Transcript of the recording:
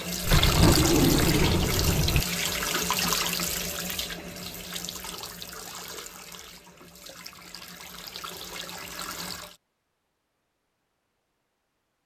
(no speech)